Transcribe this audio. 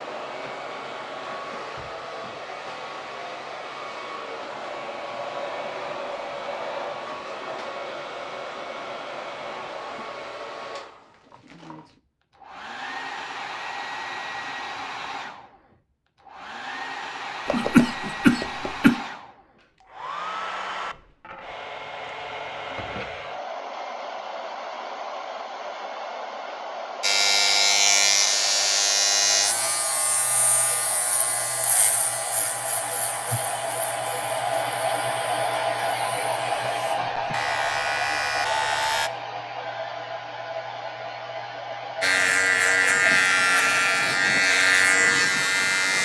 (no speech)